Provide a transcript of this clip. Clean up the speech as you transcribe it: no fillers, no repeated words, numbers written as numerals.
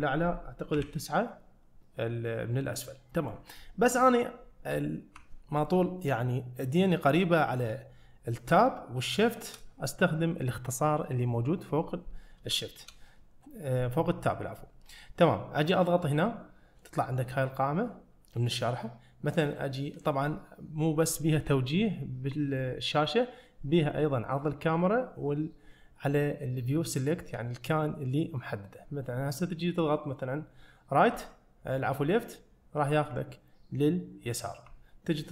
على اعتقد التسعة من الاسفل. تمام، بس انا ما طول يعني ديني قريبة على التاب والشيفت استخدم الاختصار اللي موجود فوق الشيفت، فوق التاب العفو. تمام، اجي اضغط هنا تطلع عندك هاي القائمة من الشارحة. مثلا اجي طبعا مو بس بيها توجيه بالشاشة، بيها ايضا عرض الكاميرا على الفيو سيلكت، يعني الكان اللي محدده. مثلا هسه تجي تضغط مثلا رايت العفو ليفت راح ياخذك لليسار، تجي